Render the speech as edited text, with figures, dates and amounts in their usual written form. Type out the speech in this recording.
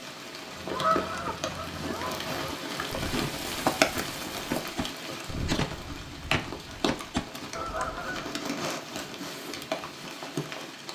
(no speech)